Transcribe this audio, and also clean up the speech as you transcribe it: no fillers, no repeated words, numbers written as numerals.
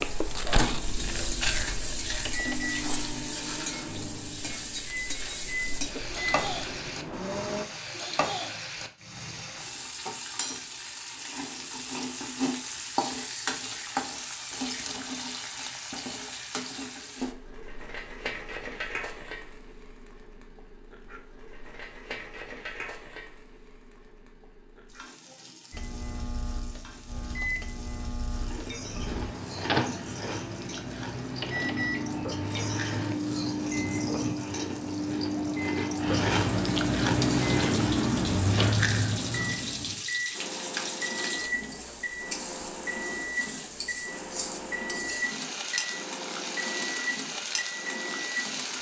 (no speech)